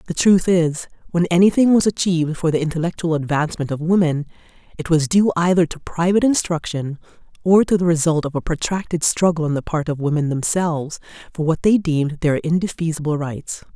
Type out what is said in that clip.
The truth is, when anything was achieved for the intellectual advancement of women, it was due either to private instruction or to the result of a protracted struggle on the part of women themselves for what they deemed their indefeasible rights.